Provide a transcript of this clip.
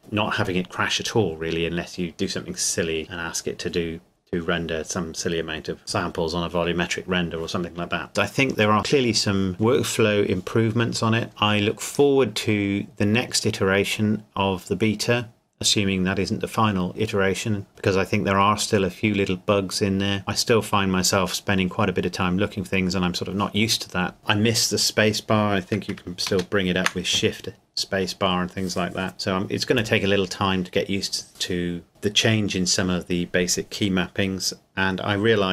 not having it crash at all, really, unless you do something silly and ask it to render some silly amount of samples on a volumetric render or something like that. So I think there are clearly some workflow improvements on it. I look forward to the next iteration of the beta, assuming that isn't the final iteration, because I think there are still a few little bugs in there. I still find myself spending quite a bit of time looking for things, and I'm sort of not used to that. I miss the spacebar. I think you can still bring it up with Shift spacebar and things like that. So it's going to take a little time to get used to the change in some of the basic key mappings, and I realize